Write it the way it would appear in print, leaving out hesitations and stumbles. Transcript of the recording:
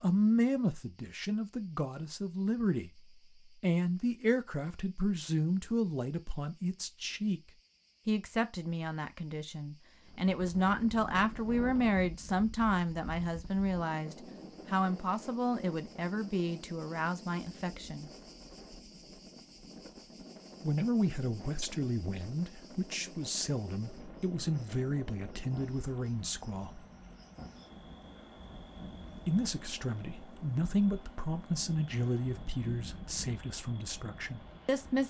a mammoth edition of the Goddess of Liberty, and the aircraft had presumed to alight upon its cheek. He accepted me on that condition, and it was not until after we were married some time that my husband realized how impossible it would ever be to arouse my affection. Whenever we had a westerly wind, which was seldom, it was invariably attended with a rain squall. In this extremity, nothing but the promptness and agility of Peters saved us from destruction. This